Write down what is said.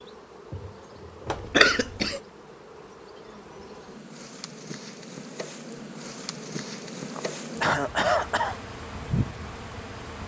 (no speech)